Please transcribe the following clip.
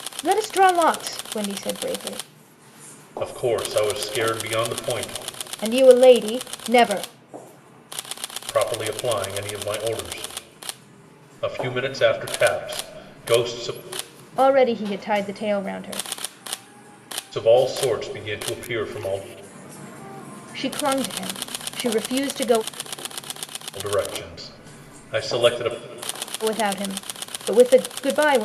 "Let us draw lots," Wendy said bravely. Of course, I was scared beyond the point. "And you a lady? Never." Properly applying any of my orders. A few minutes after taps, ghosts of... Already he had tied the tail round her. ...of all sorts began to appear from all... She clung to him. She refused to go... directions. I selected a... without him, but with a goodbye...